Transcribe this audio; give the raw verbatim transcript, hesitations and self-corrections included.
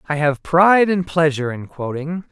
I have pride and pleasure in quoting